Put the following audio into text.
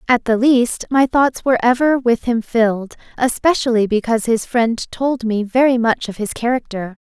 At the least, my thoughts were ever with him filled, especially because his friend told me very much of his character.